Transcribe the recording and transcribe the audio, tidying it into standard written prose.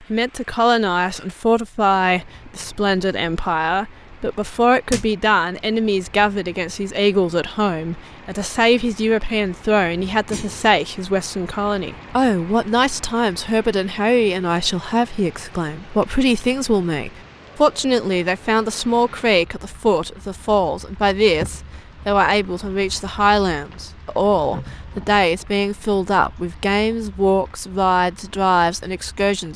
meant to colonize and fortify the splendid empire, but before it could be done, enemies gathered against his eagles at home, and to save his European throne he had to forsake his western colony. "Oh, what nice times Herbert and Harry and I shall have," he exclaimed. "What pretty things we'll make." Fortunately, they found a small creek at the foot of the falls, and by this they were able to reach the highlands. All the days being filled up with games, walks, rides, drives and excursions